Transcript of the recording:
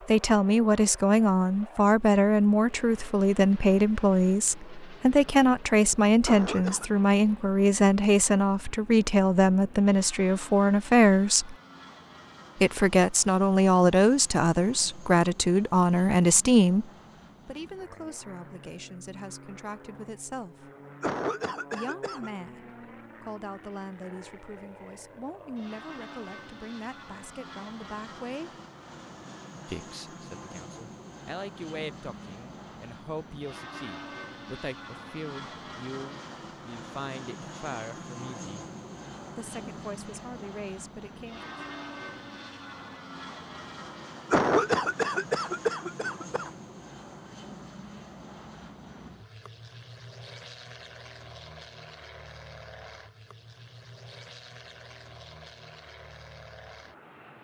They tell me what is going on far better and more truthfully than paid employees, and they cannot trace my intentions through my inquiries and hasten off to retail them at the Ministry of Foreign Affairs. It forgets not only all it owes to others, gratitude, honor, and esteem, but even the closer obligations it has contracted with itself. "Young man," called out the landlady's reproving voice, "won't you never recollect to bring that basket round the back way?" "Dix," said the council, "I like your way of talking, and hope you'll succeed, but I fear you'll find it far from easy." The second voice was hardly raised, but it came